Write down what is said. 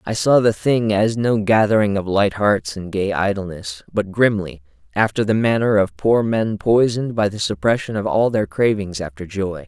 I saw the thing as no gathering of light hearts and gay idleness, but grimly, after the manner of poor men poisoned by the suppression of all their cravings after joy.